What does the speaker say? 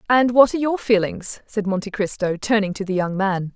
"And what are your feelings?" said Monte Cristo, turning to the young man.